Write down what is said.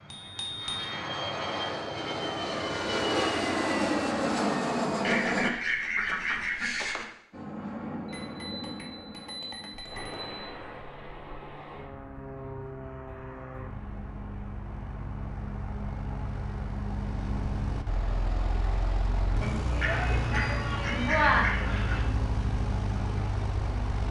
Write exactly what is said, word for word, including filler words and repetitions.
(no speech)